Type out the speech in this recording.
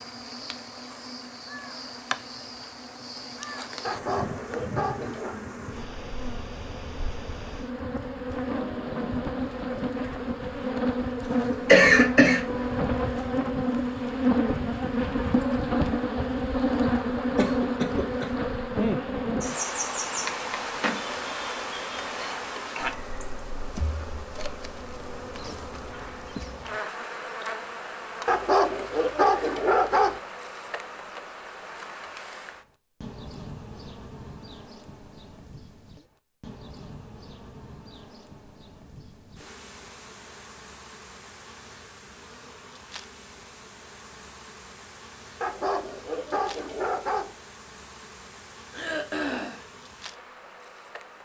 (no speech)